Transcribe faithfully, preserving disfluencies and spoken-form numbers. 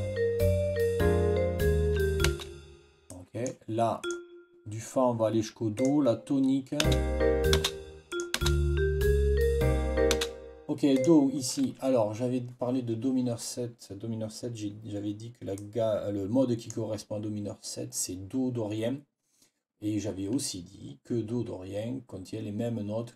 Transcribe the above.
Ok, là, du Fa, on va aller jusqu'au Do, la tonique. Ok, Do ici. Alors, j'avais parlé de Do mineur sept. Do mineur sept, j'avais dit que la ga, le mode qui correspond à Do mineur sept, c'est Do dorien. Et j'avais aussi dit que Do dorien contient les mêmes notes